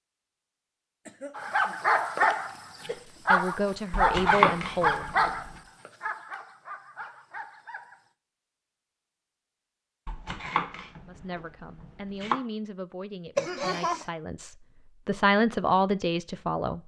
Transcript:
I will go to her able and whole. Must never come, and the only means of avoiding it was tonight's silence. The silence of all the days to follow.